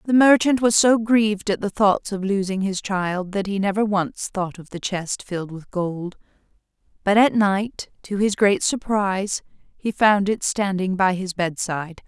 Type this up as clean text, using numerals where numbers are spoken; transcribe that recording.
The merchant was so grieved at the thoughts of losing his child that he never once thought of the chest filled with gold. But at night, to his great surprise, he found it standing by his bedside,